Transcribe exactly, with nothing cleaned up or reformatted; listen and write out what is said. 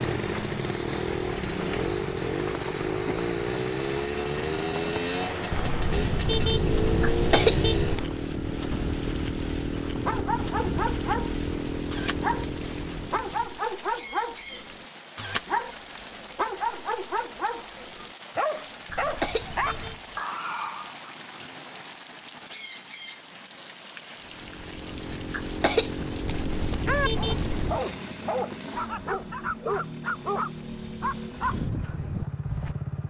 Oh!